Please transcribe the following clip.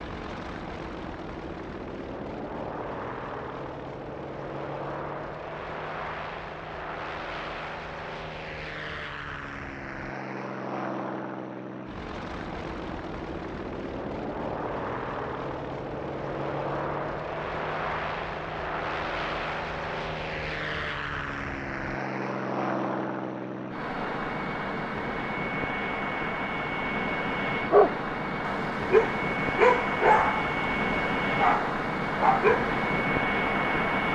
(no speech)